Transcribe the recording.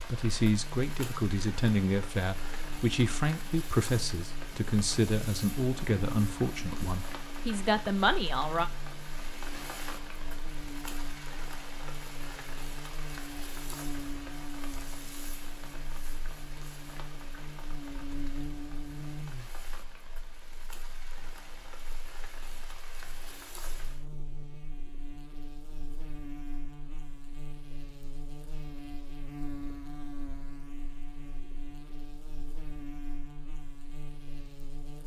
but he sees great difficulties attending the affair, which he frankly professes to consider as an altogether unfortunate one. He's got the money, all right.